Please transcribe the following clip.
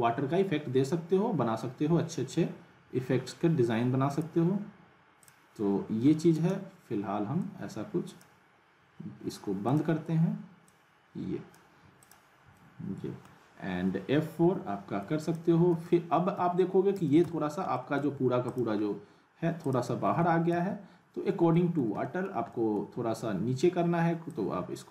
Water का effect दे सकते हो, बना सकते हो, अच्छे अच्छे इफेक्ट्स के डिज़ाइन बना सकते हो। तो ये चीज़ है। फिलहाल हम ऐसा कुछ इसको बंद करते हैं ये एंड F4 आपका कर सकते हो। फिर अब आप देखोगे कि ये थोड़ा सा आपका जो पूरा का पूरा जो है थोड़ा सा बाहर आ गया है। तो अकॉर्डिंग टू वाटर आपको थोड़ा सा नीचे करना है, तो आप इसको